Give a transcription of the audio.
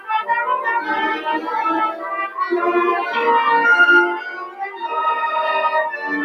(no speech)